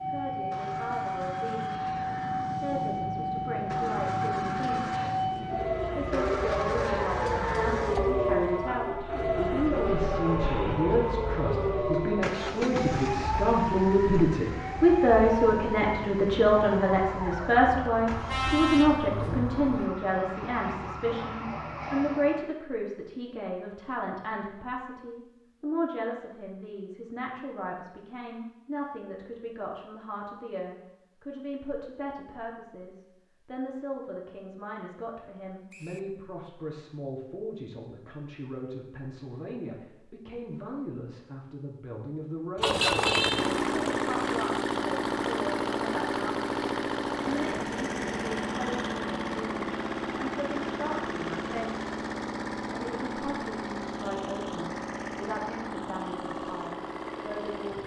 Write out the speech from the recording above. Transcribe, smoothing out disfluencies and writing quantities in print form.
Thirdly, the Father of these servants was to bring to light human things. This was to carry it out. In the 8th century, the Earth's crust has been exploited with startling rapidity. With those who were connected with the children of Alexis' first wife, he was an object of continual jealousy and suspicion, and the greater the proofs that he gave of talent and capacity, the more jealous of him these, his natural rivals, became. Nothing that could be got from the heart of the earth could have been put to better purposes than the silver the king's miners got for him. Many prosperous small forges on the country roads of Pennsylvania became valueless after the building of the road.